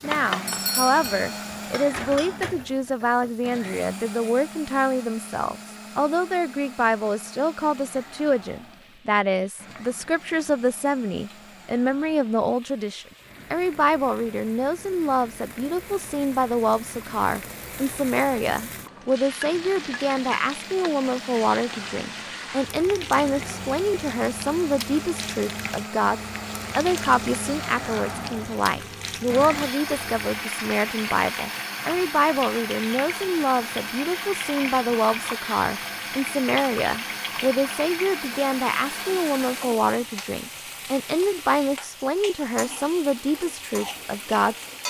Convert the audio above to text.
Now, however, it is believed that the Jews of Alexandria did the work entirely themselves. Although their Greek Bible is still called the Septuagint, that is, the Scriptures of the 70, in memory of the old tradition. Every Bible reader knows and loves that beautiful scene by the well of Sychar in Samaria, where the Savior began by asking a woman for water to drink, and ended by explaining to her some of the deepest truths of God. Other copies soon afterwards came to light. The world had rediscovered the Samaritan Bible. Every Bible reader knows and loves that beautiful scene by the well of Sychar in Samaria, where the Savior began by asking a woman for water to drink, and ended by explaining to her some of the deepest truths of God.